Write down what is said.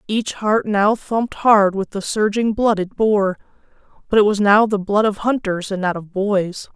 Each heart now thumped hard with the surging blood it bore, but it was now the blood of hunters and not of boys.